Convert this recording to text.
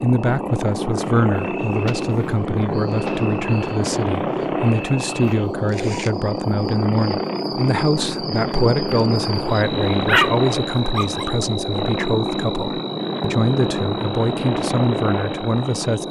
In the back with us was Werner, while the rest of the company were left to return to the city in the 2 studio cars which had brought them out in the morning. In the house, that poetic dullness and quiet reigned which always accompanies the presence of a betrothed couple. Joined the 2, a boy came to summon Werner to one of the sets